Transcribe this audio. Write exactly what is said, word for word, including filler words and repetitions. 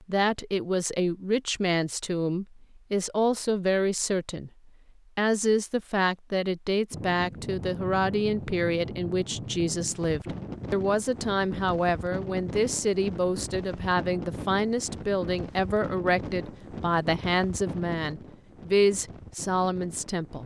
That it was a rich man's tomb is also very certain, as is the fact that it dates back to the Herodian period in which Jesus lived. There was a time, however, when this city boasted of having the finest building ever erected by the hands of man, viz. Solomon's Temple.